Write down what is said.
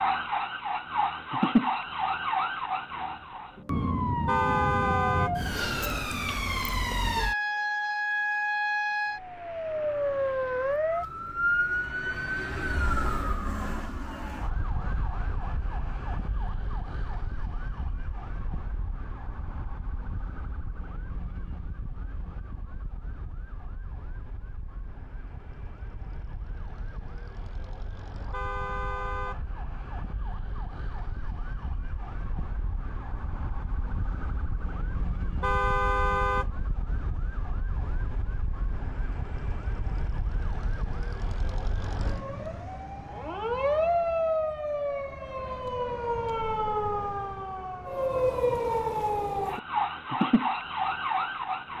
(no speech)